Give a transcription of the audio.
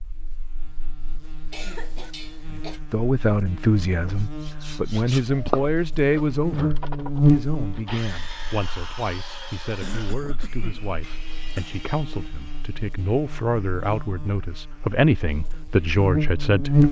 Though without enthusiasm, but when his employer's day was over, his own began. Once or twice he said a few words to his wife, and she counseled him to take no further outward notice of anything that George had said to him.